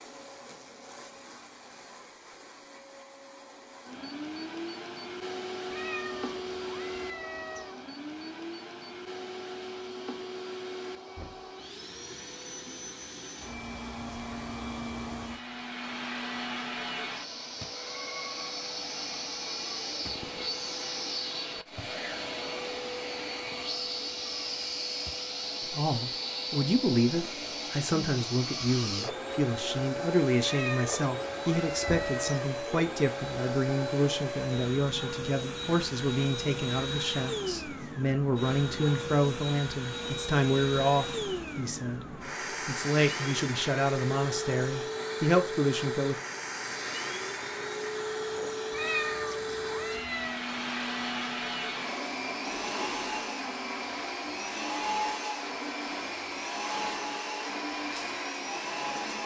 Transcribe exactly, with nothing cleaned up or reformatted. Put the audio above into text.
Oh, would you believe it? I sometimes look at you and feel ashamed, utterly ashamed of myself. He had expected something quite different by bringing Grushenka and Alyosha together. Horses were being taken out of the shacks. Men were running to and fro with the lantern. "It's time we were off," he said. "It's late, we should be shut out of the monastery." He helped Grushenka with